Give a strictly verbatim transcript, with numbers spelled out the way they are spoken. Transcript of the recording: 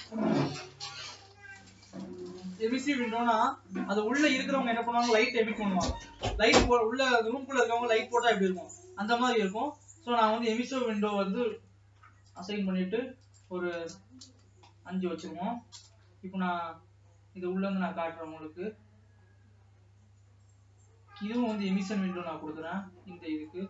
Emissive விண்டோனா அது உள்ள இருக்கிறவங்க என்ன பண்ணுவாங்க, லைட் எமிட் பண்ணுவாங்க. லைட் உள்ள ரூம்குள்ள இருக்கவங்க லைட் போட்டா எப்படி இருக்கும், அந்த மாதிரி இருக்கும். ஸோ நான் வந்து எமிசிவ் விண்டோ வந்து அசைன் பண்ணிட்டு ஒரு அஞ்சு வச்சிருவோம். இப்போ நான் இது உள்ள இருந்து நான் காட்டுறேன் உங்களுக்கு. இதுவும் வந்து எமிஷன் விண்டோ நான் கொடுக்குறேன் இந்த இதுக்கு.